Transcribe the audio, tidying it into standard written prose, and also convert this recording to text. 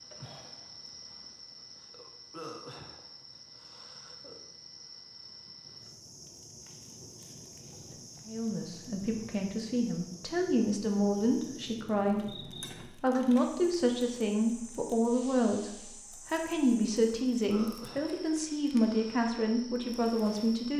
Illness, and people came to see him. "Tell you, Mr. Morland," she cried, "I would not do such a thing for all the world. How can you be so teasing? Only conceive, my dear Catherine, what your brother wants me to do.